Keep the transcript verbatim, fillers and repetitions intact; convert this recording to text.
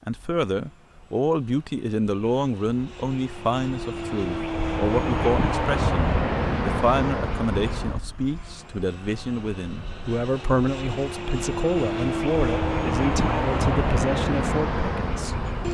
And further, all beauty is in the long run only fineness of truth, or what we call expression, the finer accommodation of speech to that vision within. Whoever permanently holds Pensacola in Florida is entitled to the possession of Fort Pickens.